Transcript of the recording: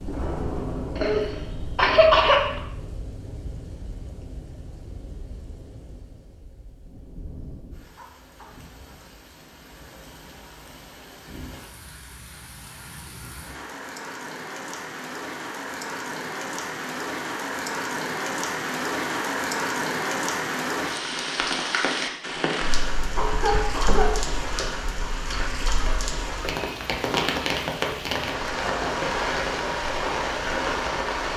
(no speech)